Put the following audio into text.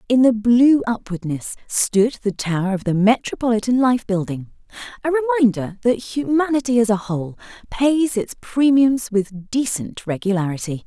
In the blue upwardness stood the tower of the Metropolitan Life Building, a reminder that humanity as a whole pays its premiums with decent regularity.